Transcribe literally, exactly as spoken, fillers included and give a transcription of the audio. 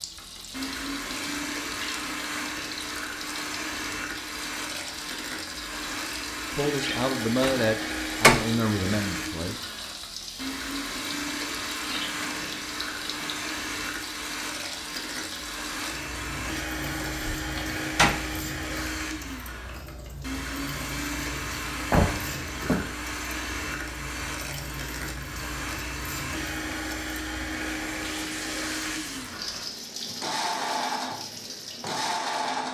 Pulled it out of the mud at, I don't remember the name of the place.